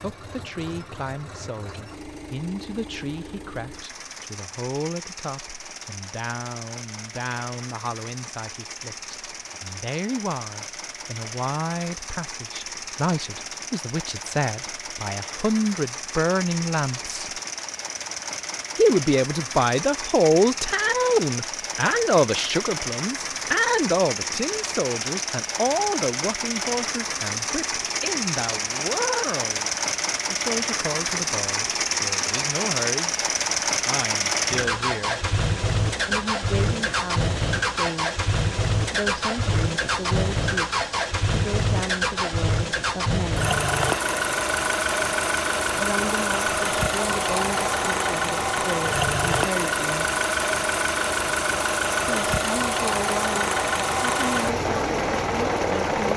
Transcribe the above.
Up the tree climbed the soldier. Into the tree he crept, through the hole at the top, and down the hollow inside he slipped. And there he was, in a wide passage, lighted, as the witch had said, by 100 burning lamps. He would be able to buy the whole town, and all the sugar plums, and all the tin soldiers, and all the rocking horses and whips in the world. The soldier called to the boy, "There is no hurry, I'm still here." And his waiting power is changed. Though sometimes the will keeps, he goes down into the world of men. Around the mouth is the bones of creatures that spirit and carries them. Yes, I know for a while,